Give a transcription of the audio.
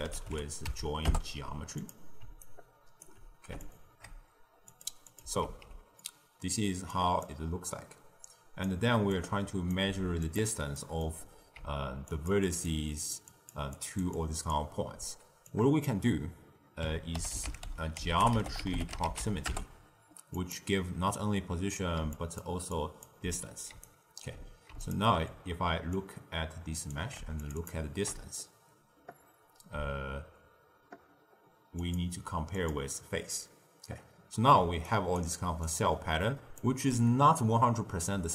That's with join geometry. Okay. So this is how it looks like. And then we're trying to measure the distance of the vertices to all these kind of points. What we can do is a geometry proximity, which give not only position but also distance. Okay, so now if I look at this mesh and look at the distance, we need to compare with face. Okay, so now we have all this kind of cell pattern, which is not 100% the